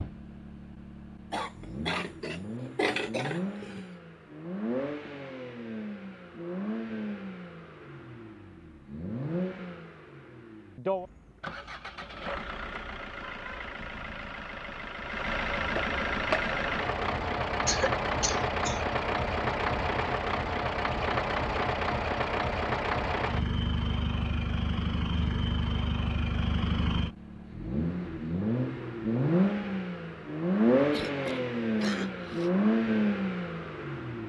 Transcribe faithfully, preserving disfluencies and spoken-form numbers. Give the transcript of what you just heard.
Don't.